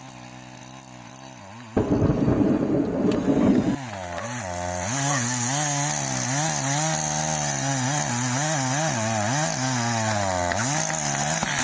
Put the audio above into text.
(no speech)